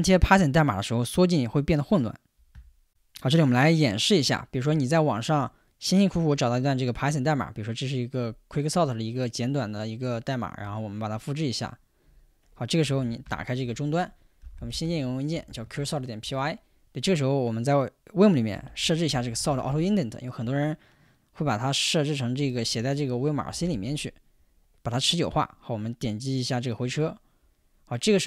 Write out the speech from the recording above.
这些 Python 代码的时候，缩进会变得混乱。好，这里我们来演示一下，比如说你在网上辛辛苦苦找到一段这个 Python 代码，比如说这是一个 Quicksort 的一个简短的一个代码，然后我们把它复制一下。好，这个时候你打开这个终端，我们新建一个文件叫 Quicksort.py。对，这个时候我们在 Vim 里面设置一下这个 sort auto indent， 有很多人会把它设置成这个写在这个 Vim RC 里面去，把它持久化。好，我们点击一下这个回车。好，这个时候